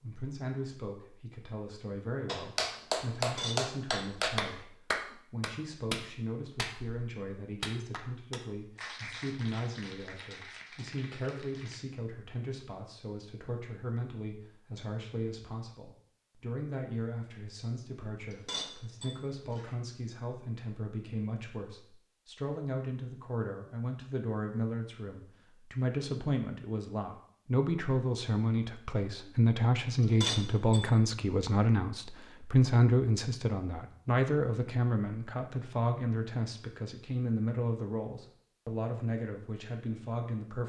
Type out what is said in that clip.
When Prince Andrew spoke, he could tell the story very well. Natasha listened to him with pride. When she spoke, she noticed with fear and joy that he gazed attentively and scrutinizingly at her. He seemed carefully to seek out her tender spots so as to torture her mentally as harshly as possible. During that year after his son's departure, Prince Nicholas Bolkonsky's health and temper became much worse. Strolling out into the corridor, I went to the door of Millard's room. To my disappointment, it was locked. No betrothal ceremony took place, and Natasha's engagement to Bolkonsky was not announced. Prince Andrew insisted on that. Neither of the cameramen caught the fog in their test because it came in the middle of the rolls. A lot of negative which had been fogged in the perfect